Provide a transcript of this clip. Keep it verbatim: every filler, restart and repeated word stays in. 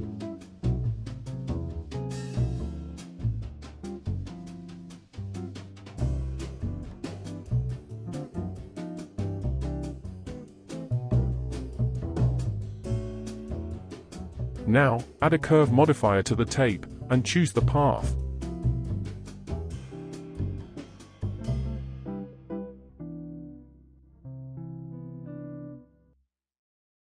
Now, add a curve modifier to the tape, and choose the path.